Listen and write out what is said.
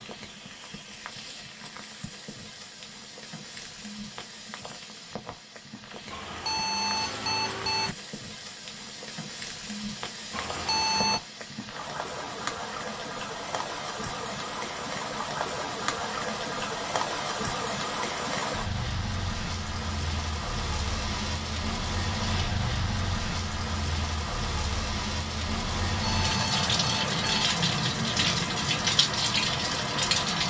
(no speech)